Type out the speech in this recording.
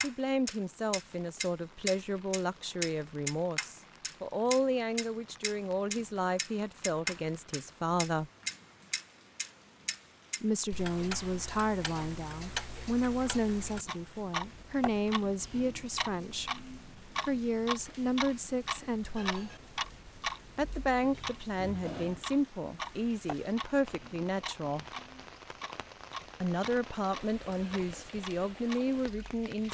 He blamed himself in a sort of pleasurable luxury of remorse for all the anger which during all his life he had felt against his father. Mr. Jones was tired of lying down when there was no necessity for it. Her name was Beatrice French. Her years numbered 6 and 20. At the bank, the plan had been simple, easy, and perfectly natural. Another apartment on whose physiognomy were written in